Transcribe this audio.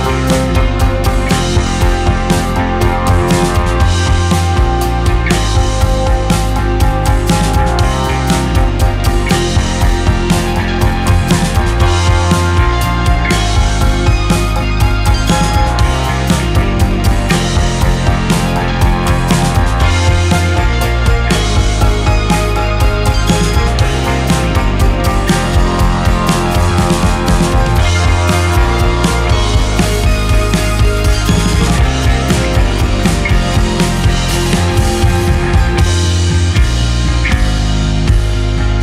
(no speech)